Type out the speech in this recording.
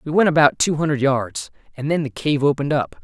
We went about 200 yards, and then the cave opened up.